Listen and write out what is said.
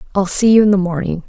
I'll see you in the morning.